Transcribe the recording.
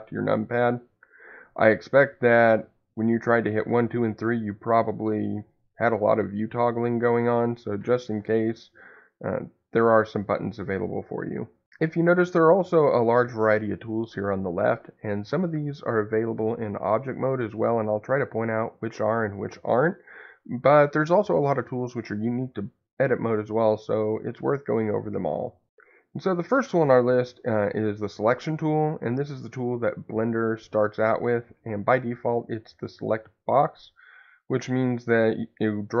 your numpad. I expect that when you tried to hit 1, 2, and 3, you probably had a lot of view toggling going on, so just in case, there are some buttons available for you. If you notice, there are also a large variety of tools here on the left, and some of these are available in object mode as well, and I'll try to point out which are and which aren't. But there's also a lot of tools which are unique to edit mode as well, so it's worth going over them all. And so the first tool on our list is the selection tool, and this is the tool that Blender starts out with, and by default it's the select box, which means that you draw